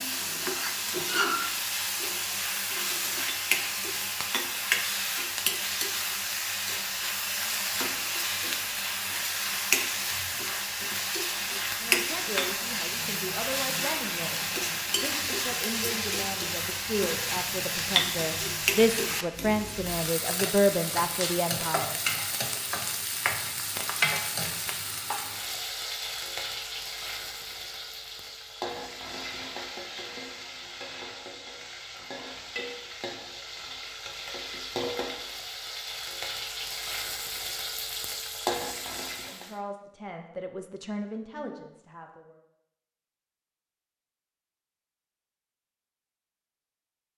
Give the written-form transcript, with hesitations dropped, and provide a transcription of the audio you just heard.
Otherwise running it. This is what England demanded of the stewards after the Protector. This is what France demanded of the Bourbons after the Empire. Charles X that it was the turn of intelligence to have the world.